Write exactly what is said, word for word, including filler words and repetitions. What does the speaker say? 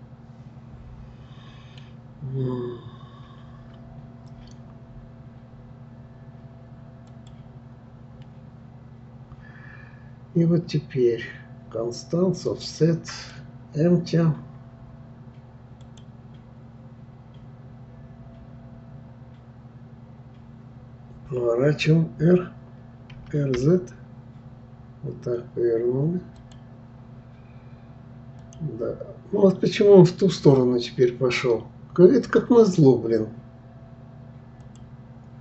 И вот теперь Constants, offset, empty. Поворачиваем R, эр зет. Вот так повернули. Да. Ну вот почему он в ту сторону теперь пошел. Это как назло, блин.